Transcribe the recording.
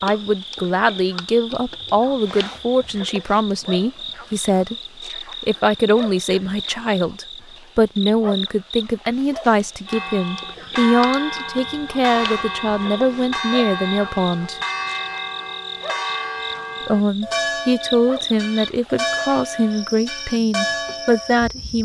I would gladly give up all the good fortune she promised me, he said, if I could only save my child. But no one could think of any advice to give him, beyond taking care that the child never went near the mill pond. He told him that it would cause him great pain, but that he